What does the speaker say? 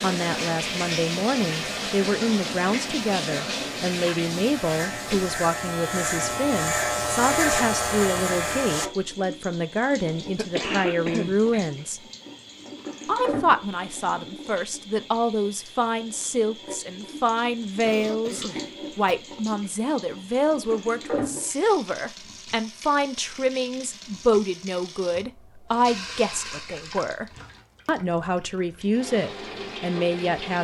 On that last Monday morning, they were in the grounds together, and Lady Mabel, who was walking with Mrs. Finn, saw them pass through a little gate which led from the garden into the priory ruins. I thought when I saw them first that all those fine silks and fine veils... Why, Mademoiselle, their veils were worked with silver, and fine trimmings boded no good. I guessed what they were. I did not know how to refuse it, and may yet have